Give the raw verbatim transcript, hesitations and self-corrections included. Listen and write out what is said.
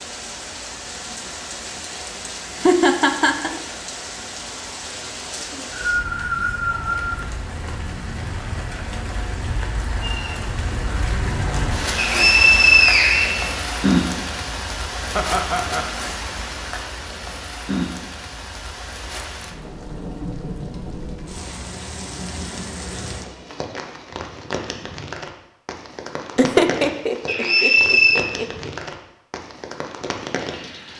(no speech)